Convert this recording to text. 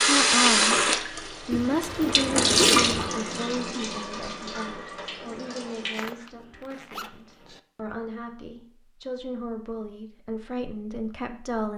You must be doing this for some people or even make one step forward, or unhappy, children who are bullied and frightened and kept dull